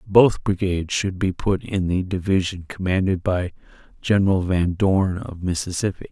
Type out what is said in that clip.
Both brigades should be put in the division commanded by General Van Dorn of Mississippi.